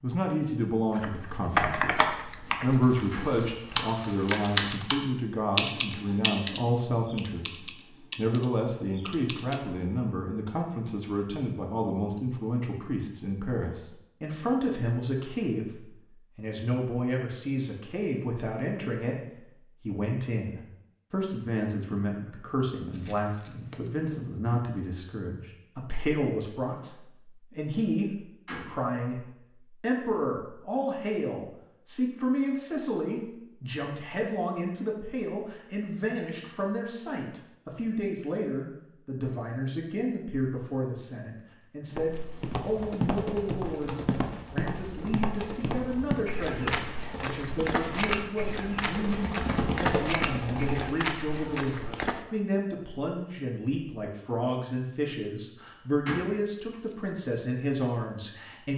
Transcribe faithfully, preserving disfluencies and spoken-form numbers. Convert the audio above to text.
It was not easy to belong to the conferences. Members were pledged to offer their lives completely to God and to renounce all self-interest. Nevertheless, they increased rapidly in number, and the conferences were attended by all the most influential priests in Paris. In front of him was a cave, and as no boy ever sees a cave without entering it, he went in. First advances were met with cursing and blasphemy, but Vincent was not to be discouraged. A pail was brought, and he, crying, "Emperor, all hail! Seek for me in Sicily," jumped headlong into the pail and vanished from their sight. A few days later, the diviners again appeared before the Senate and said, "O noble lords, grant us leave to seek out another treasure, which has been revealed to us in dreams as lying under the bridge over the river." Leaving them to plunge and leap like frogs and fishes, Virgilius took the princess in his arms and